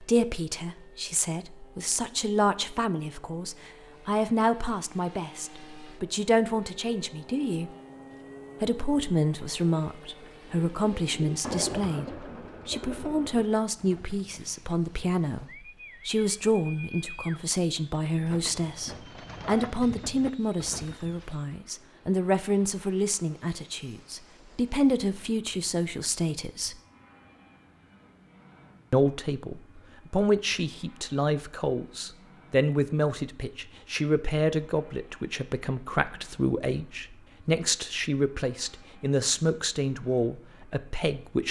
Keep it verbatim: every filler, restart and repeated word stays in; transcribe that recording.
"Dear Peter," she said, "with such a large family, of course, I have now passed my best, but you don't want to change me, do you?" Her deportment was remarked, her accomplishments displayed. She performed her last new pieces upon the piano. She was drawn into conversation by her hostess, and upon the timid modesty of her replies and the reverence of her listening attitudes depended her future social status. An old table, upon which she heaped live coals. Then with melted pitch she repaired a goblet which had become cracked through age. Next she replaced, in the smoke-stained wall, a peg which